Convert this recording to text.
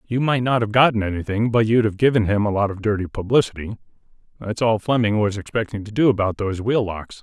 You might not have gotten anything, but you'd have given him a lot of dirty publicity. That's all Fleming was expecting to do about those wheel locks.